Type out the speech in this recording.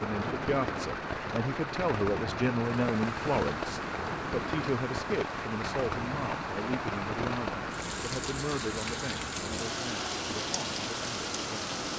in the piazza, and he could tell her what was generally known in Florence, that Tito had escaped from an assaulting mob by leaping into the Arno, but had been murdered on the banks by an old man who had often defended his rights.